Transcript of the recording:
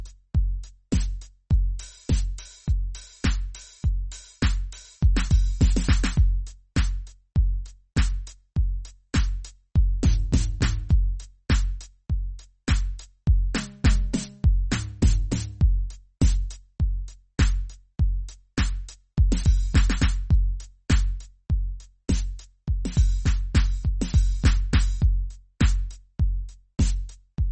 (no speech)